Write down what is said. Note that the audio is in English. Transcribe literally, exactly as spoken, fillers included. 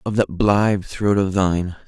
of that blithe throat of thine.